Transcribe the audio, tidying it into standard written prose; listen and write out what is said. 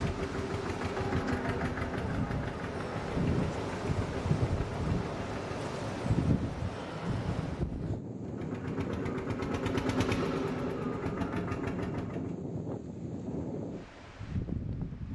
(no speech)